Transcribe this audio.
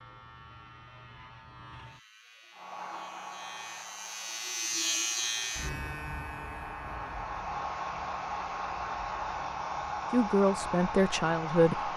Two girls spent their childhood